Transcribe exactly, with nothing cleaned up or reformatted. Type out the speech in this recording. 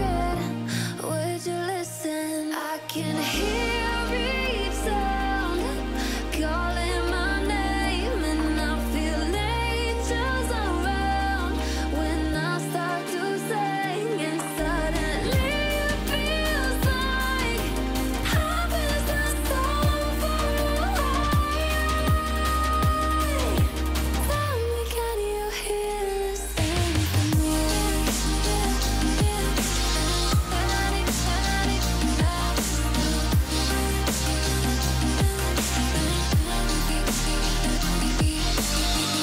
Would you listen? I can hear each sound calling my name, and I feel angels around when I start to sing, and suddenly it feels like heaven's not so far away. Tell me, can you hear the symphony?